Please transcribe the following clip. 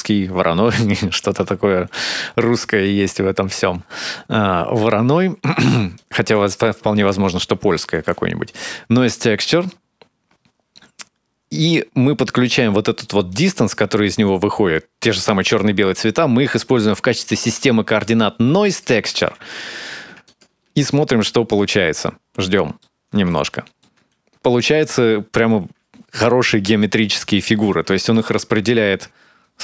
Вороной, что-то такое русское есть в этом всем. Вороной, хотя вполне возможно, что польское какое-нибудь. Noise Texture. И мы подключаем вот этот вот distance, который из него выходит, те же самые черно-белые цвета, мы их используем в качестве системы координат Noise Texture. И смотрим, что получается. Ждем немножко. Получается прямо хорошие геометрические фигуры. То есть он их распределяет